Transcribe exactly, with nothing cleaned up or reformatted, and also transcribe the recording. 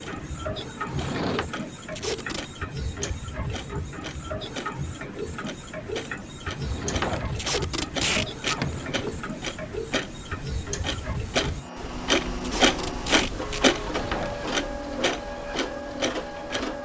(no speech)